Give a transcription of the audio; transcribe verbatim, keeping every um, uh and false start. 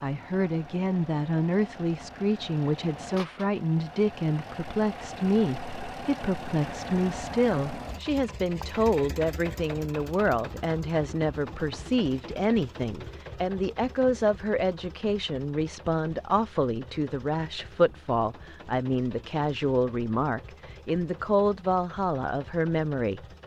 I heard again that unearthly screeching which had so frightened Dick and perplexed me. It perplexed me still. She has been told everything in the world and has never perceived anything, and the echoes of her education respond awfully to the rash footfall, I mean the casual remark, in the cold Valhalla of her memory.